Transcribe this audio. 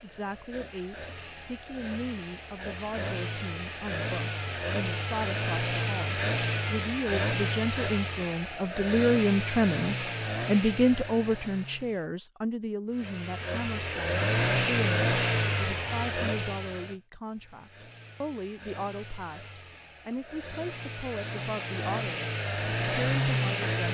Exactly at 8, taking a knee of the vaudeville scene on the books, when they trot across the hall, revealed the gentle influence of delirium tremens, and begin to overturn chairs, under the illusion that Hammerstein was free and clear with his $500 a week contract. Slowly the auto passed, and if we place the poets above the autoists, Harry the Harvard